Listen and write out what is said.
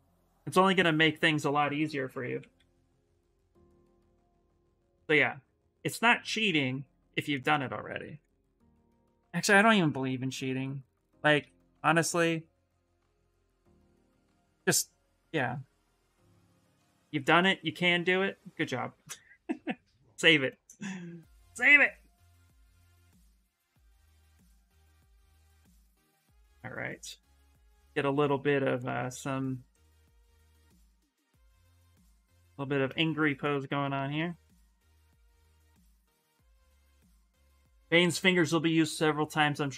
It's only going to make things a lot easier for you. So yeah, it's not cheating if you've done it already. Actually, I don't even believe in cheating. Like, honestly, just, yeah. You've done it, you can do it, good job. Save it. Save it! Alright. Get a little bit of angry pose going on here. Bane's fingers will be used several times, I'm